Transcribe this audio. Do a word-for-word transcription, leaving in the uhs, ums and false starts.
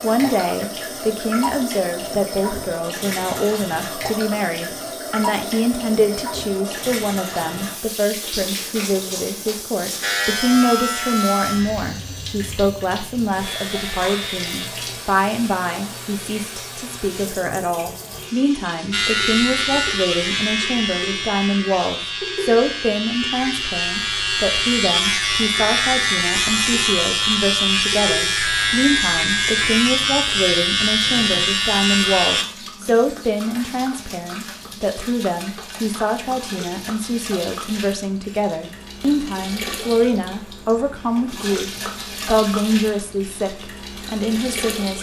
One day, the king observed that both girls were now old enough to be married, and that he intended to choose for one of them the first prince who visited his court. The king noticed her more and more. He spoke less and less of the departed queen. By and by, he ceased to speak of her at all. Meantime, the king was left waiting in a chamber with diamond walls, so thin and transparent that through them he saw Fatima and Theseus conversing together. Meantime, the king was left waiting in a chamber with diamond walls, so thin and transparent that through them he saw Fatima and Theseus conversing together. Meantime, Florina, overcome with grief, fell dangerously sick, and in her sickness